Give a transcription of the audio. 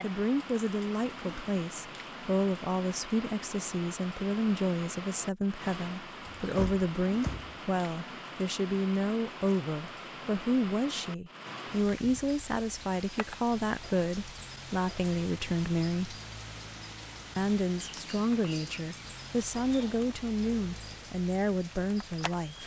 The brink was a delightful place, full of all the sweet ecstasies and thrilling joys of a seventh heaven. But over the brink, well, there should be no over, for who was she? "You are easily satisfied if you call that good," laughingly returned Mary. Brandon's stronger nature, the sun would go till noon, and there would burn for life.